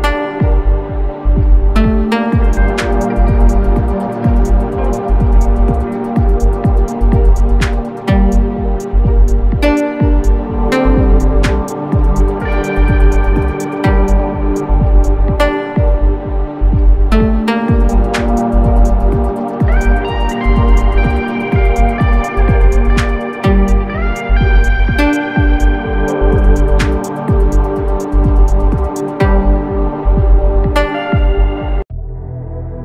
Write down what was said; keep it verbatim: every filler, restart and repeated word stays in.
(no speech)